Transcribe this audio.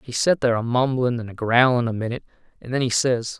He sat there a mumbling and a growling a minute, and then he says,